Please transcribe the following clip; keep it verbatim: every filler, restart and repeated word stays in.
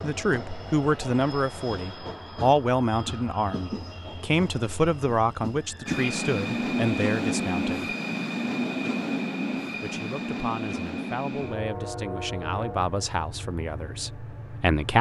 The troop, who were to the number of forty, all well mounted and armed, came to the foot of the rock on which the tree stood, and there dismounted. Which he looked upon as an infallible way of distinguishing Ali Baba's house from the others, and the